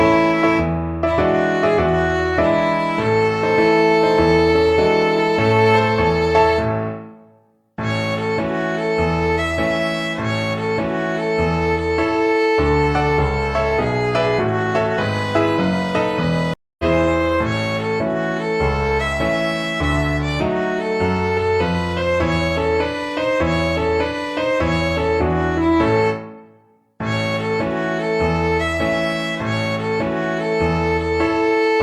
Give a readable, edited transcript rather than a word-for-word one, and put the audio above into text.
(no speech)